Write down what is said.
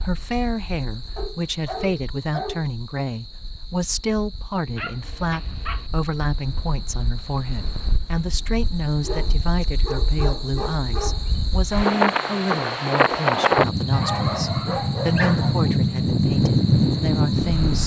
Her fair hair, which had faded without turning grey, was still parted in flat, overlapping points on her forehead, and the straight nose that divided her pale blue eyes was only a little more pinched about the nostrils than when the portrait had been painted. "There are things